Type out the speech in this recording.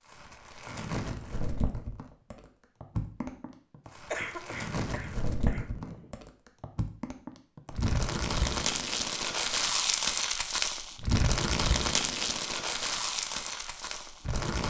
(no speech)